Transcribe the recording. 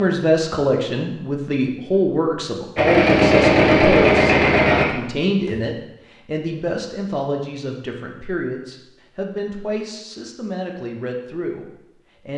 Vest collection with the whole works of all accessible poets contained in it, and the best anthologies of different periods have been twice systematically read through.